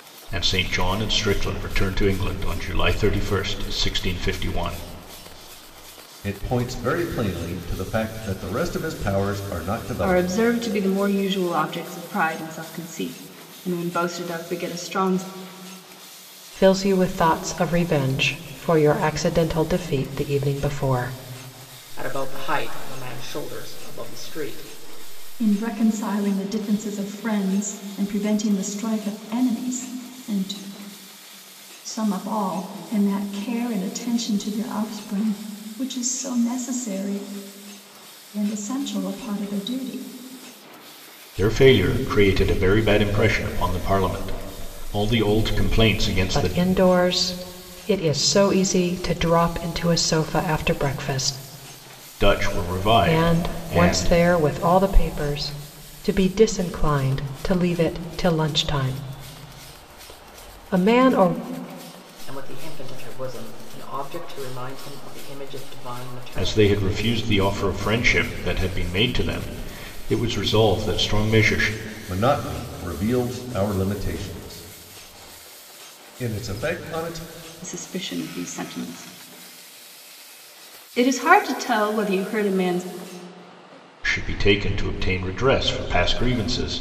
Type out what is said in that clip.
and St. John and Strickland returned to England on July 31st, 1651. It points very plainly to the fact that the rest of his powers are not developed. Are observed to be the more usual objects of pride and self-conceit, and when boasted of beget a strong... fills you with thoughts of revenge for your accidental defeat the evening before. At about the height of a man's shoulders above the street. In reconciling the differences of friends and preventing the strife of enemies, and to sum up all in that care and attention to their offspring, which is so necessary and essential a part of their duty. Their failure created a very bad impression upon the Parliament. All the old complaints against but indoors, it is so easy to drop into a sofa after breakfast. Dutch were revived, and once there with all the papers, to be disinclined to leave it till lunchtime. A man or... and with the infant at her bosom, an object to remind him of the image of divine maternity. As they had refused the offer of friendship that had been made to them, it was resolved that strong measures should... Monotony reveals our limitations. In its effect on it... the suspicion of these sentiments. It is hard to tell whether you heard a man's... should be taken to obtain redress for past grievances.